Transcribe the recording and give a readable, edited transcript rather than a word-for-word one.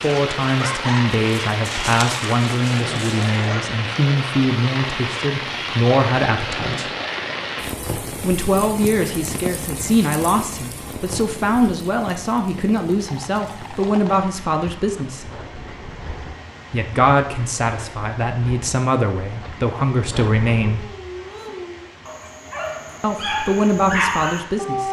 4 times 10 days I have passed wandering this woody maze, and human food nor tasted, nor had appetite. When 12 years he scarce had seen, I lost him, but so found as well I saw he could not lose himself, but went about his father's business. Yet God can satisfy that need some other way, though hunger still remain. Oh, but went about his father's business.